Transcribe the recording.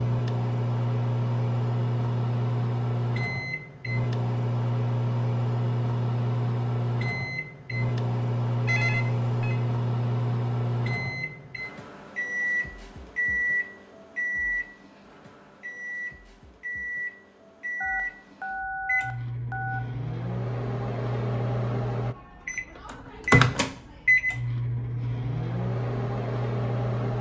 (no speech)